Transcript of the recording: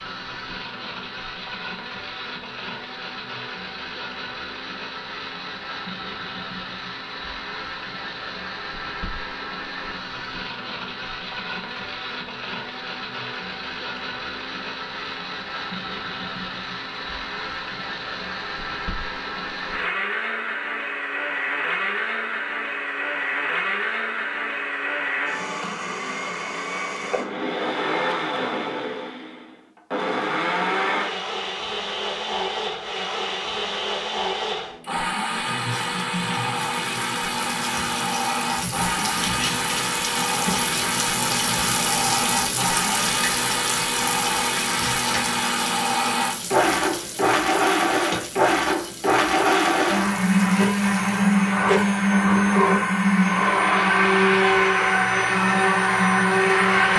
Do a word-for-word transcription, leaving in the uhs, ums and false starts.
(no speech)